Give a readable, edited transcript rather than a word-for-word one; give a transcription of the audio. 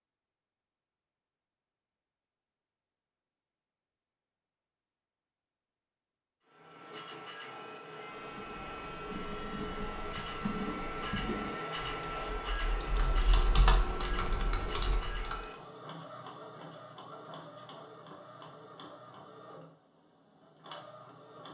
(no speech)